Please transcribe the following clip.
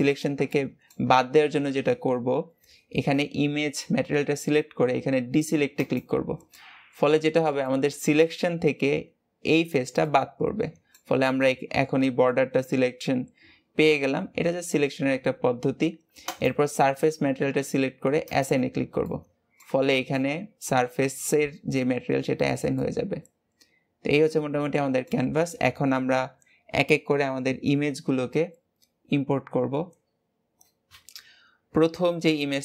Selection থেকে বাদ দেওয়ার জন্য যেটা করব, এখানে ইমেজ ম্যাটেরিয়ালটা সিলেক্ট করে এখানে ডিসিলেক্টে ক্লিক করব। ফলে যেটা হবে আমাদের সিলেকশন থেকে এই ফেসটা বাদ পড়বে। ফলে আমরা এখন এই বর্ডারটা সিলেকশন পেয়ে গেলাম। এটা যে সিলেকশনের একটা পদ্ধতি। এরপর সারফেস ম্যাটেরিয়ালটা সিলেক্ট করে অ্যাসাইনে ক্লিক করব। ফলে এখানে সারফেসের যে ম্যাটেরিয়াল সেটা অ্যাসাইন হয়ে যাবে। তো এই হচ্ছে মোটামুটি আমাদের ক্যানভাস। এখন আমরা এক এক করে আমাদের ইমেজগুলোকে ইম্পোর্ট করব। প্রথম যে ইমেজ